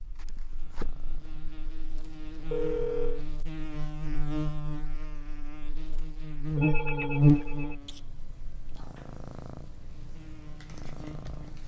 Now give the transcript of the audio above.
(no speech)